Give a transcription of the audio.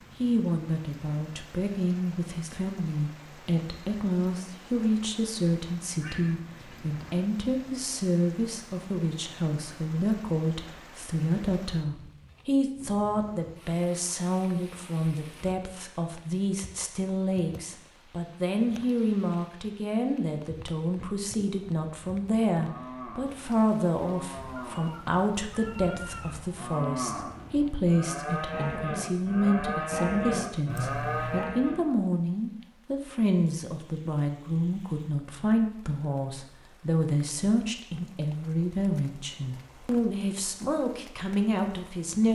He wandered about begging with his family, and at last he reached a certain city and entered the service of a rich householder called Sthuladatta. He thought the bells sounded from the depths of these still lakes, but then he remarked again that the tone proceeded not from there, but farther off, from out the depths of the forest. He placed it in concealment at some distance, but in the morning the friends of the bridegroom could not find the horse, though they searched in every direction. "We have smoke coming out of his nose,"